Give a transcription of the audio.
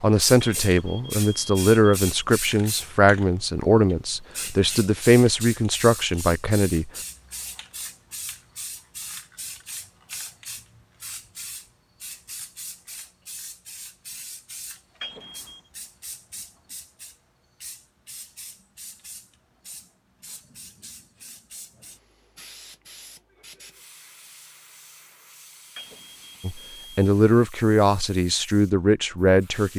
On the center table, amidst a litter of inscriptions, fragments, and ornaments, there stood the famous reconstruction by Kennedy and a litter of curiosities strewed the rich red turkey